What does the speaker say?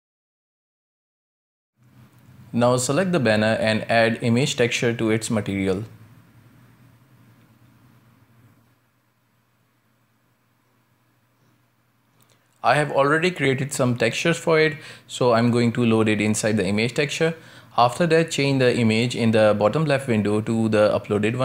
Now select the banner and add image texture to its material. I have already created some textures for it, so I'm going to load it inside the image texture. After that, change the image in the bottom left window to the uploaded one.